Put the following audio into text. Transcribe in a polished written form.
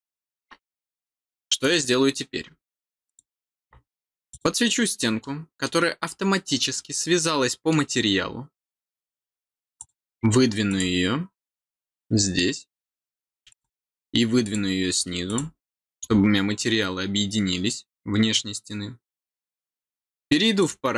Что я сделаю теперь? Подсвечу стенку, которая автоматически связалась по материалу. Выдвину ее здесь. И выдвину ее снизу, чтобы у меня материалы объединились внешней стены. Перейду в параметры.